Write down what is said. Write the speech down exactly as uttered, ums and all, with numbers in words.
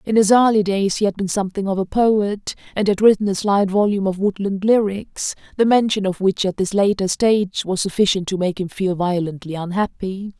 In his early days he had been something of a poet, and had written a slight volume of woodland lyrics, the mention of which at this later stage was sufficient to make him feel violently unhappy.